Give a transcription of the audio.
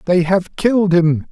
They have killed him.